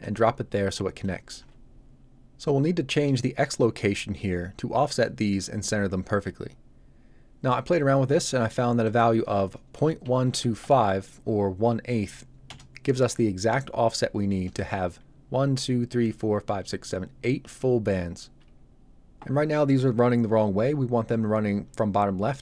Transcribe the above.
and drop it there so it connects. So we'll need to change the X location here to offset these and center them perfectly. Now I played around with this and I found that a value of 0.125 or 1/8 gives us the exact offset we need to have 1, 2, 3, 4, 5, 6, 7, 8 full bands. And right now these are running the wrong way. We want them running from bottom left